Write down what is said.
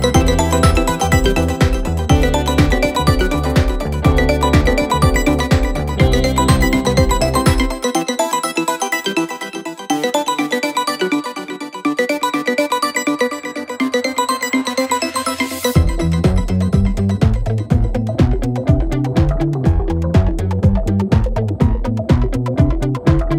(no speech)